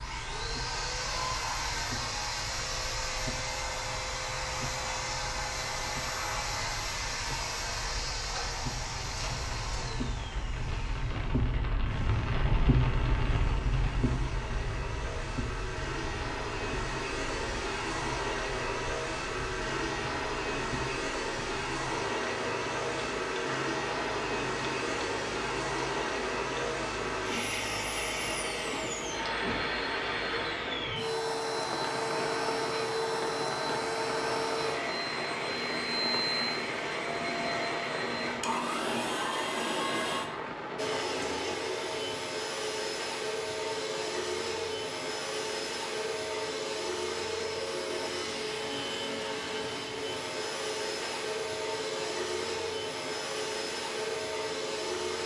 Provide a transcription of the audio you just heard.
(no speech)